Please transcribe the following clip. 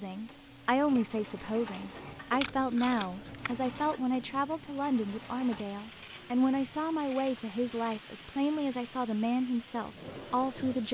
I only say supposing. I felt now, as I felt when I travelled to London with Armadale, and when I saw my way to his life as plainly as I saw the man himself, all through the